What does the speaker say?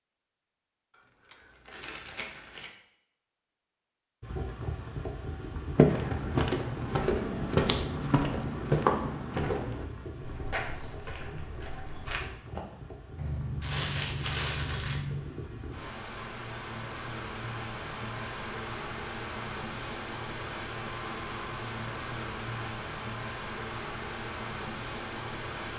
(no speech)